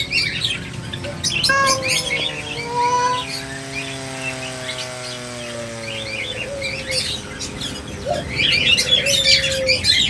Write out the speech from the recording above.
(no speech)